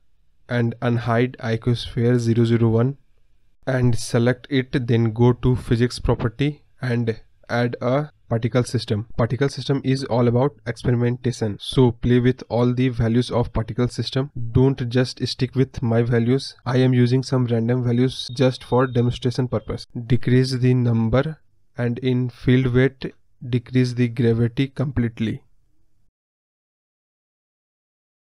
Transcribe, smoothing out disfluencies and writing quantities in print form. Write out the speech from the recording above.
and unhide icosphere 001 and select it. Then go to physics property and add a particle system. Particle system is all about experimentation, so play with all the values of particle system. Don't just stick with my values. I am using some random values just for demonstration purpose. Decrease the number, and in field weight decrease the gravity completely.